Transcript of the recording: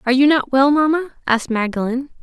"Are you not well, Mama?" asked Magdalene.